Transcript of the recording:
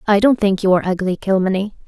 I don't think you're ugly, Kilmeny.